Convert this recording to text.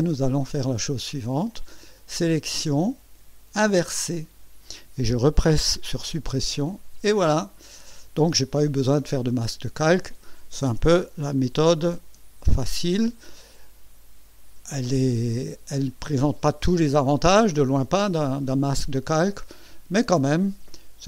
Nous allons faire la chose suivante, sélection, inverser. Et je represse sur suppression, et voilà. Donc je n'ai pas eu besoin de faire de masse de calque. C'est un peu la méthode facile. Elle ne présente pas tous les avantages, de loin pas, d'un masque de calque, mais quand même,